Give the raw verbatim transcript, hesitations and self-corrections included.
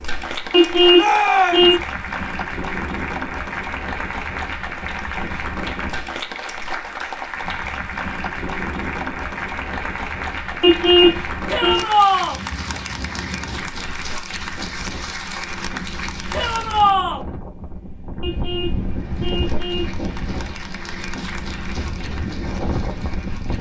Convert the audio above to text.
Kill them all!